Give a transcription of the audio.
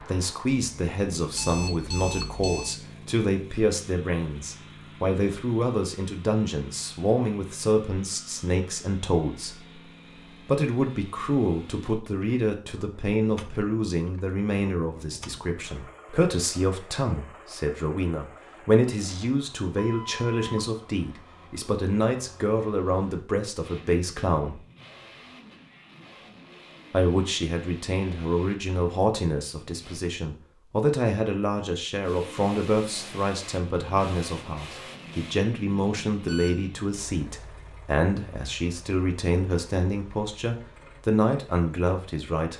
They squeezed the heads of some with knotted cords till they pierced their brains, while they threw others into dungeons swarming with serpents, snakes, and toads. But it would be cruel to put the reader to the pain of perusing the remainder of this description. "Courtesy of tongue," said Rowena, "when it is used to veil churlishness of deed, is but a knight's girdle around the breast of a base clown." I would she had retained her original haughtiness of disposition, or that I had a larger share of Front de Bœuf's thrice-tempered hardness of heart. He gently motioned the lady to a seat, and, as she still retained her standing posture, the knight ungloved his right